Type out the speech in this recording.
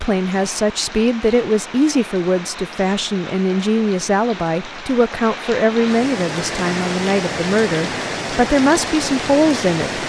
plane has such speed that it was easy for Woods to fashion an ingenious alibi to account for every minute of his time on the night of the murder, but there must be some holes in it